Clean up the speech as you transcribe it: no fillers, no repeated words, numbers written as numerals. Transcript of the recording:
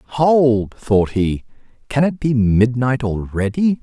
"Hold," thought he, "can it be midnight already?